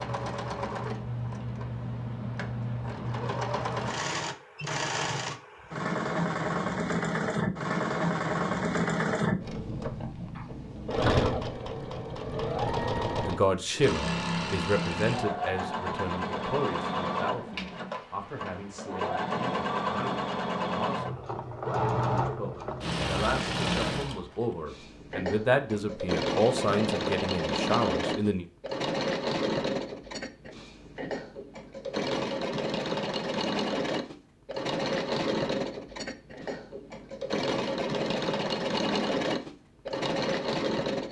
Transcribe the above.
The god Shiva is represented as returning victorious on the battlefield after having slain the last discussion was over, and with that disappeared all signs of getting any showers in the new.